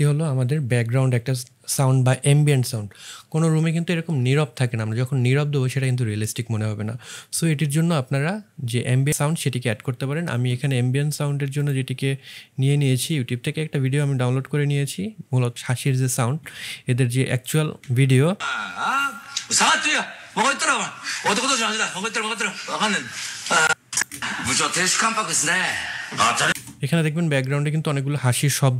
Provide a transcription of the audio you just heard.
হলো আমাদের ব্যাকগ্রাউন্ড একটা সাউন্ড বা অ্যাম্বিয়েন্ট সাউন্ড। কোনো রুমে কিন্তু এরকম নীরব থাকে না, আমরা যখন নীরব দেবো সেটা কিন্তু রিয়েলিস্টিক মনে হবে না। সো এটির জন্য আপনারা যে অ্যাম্বিয়েন্ট সাউন্ড সেটিকে অ্যাড করতে পারেন। আমি এখানে অ্যাম্বিয়েন্ট সাউন্ডের জন্য যেটিকে নিয়েছি ইউটিউব থেকে একটা ভিডিও আমি ডাউনলোড করে নিয়েছি, মূলত হাসির যে সাউন্ড, এদের যে অ্যাকচুয়াল ভিডিও। এখানে দেখবেন ব্যাকগ্রাউন্ডে কিন্তু অনেকগুলো হাসির শব্দ